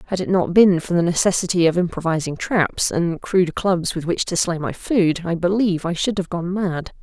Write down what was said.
Had it not been for the necessity of improvising traps and crude clubs with which to slay my food, I believe I should have gone mad.